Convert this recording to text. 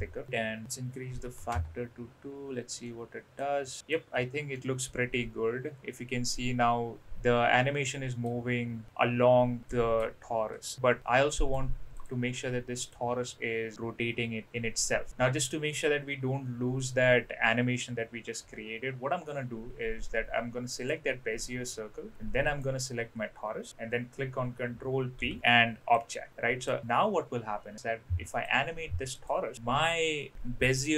picker. And let's increase the factor to 2. Let's see what it does. Yep, I think it looks pretty good. If you can see now, the animation is moving along the torus, but I also want to make sure that this torus is rotating it in itself. Now, just to make sure that we don't lose that animation that we just created, what I'm gonna do is that I'm gonna select that Bezier circle, and then I'm gonna select my torus, and then click on Control P and Object, right? So now what will happen is that if I animate this torus, my Bezier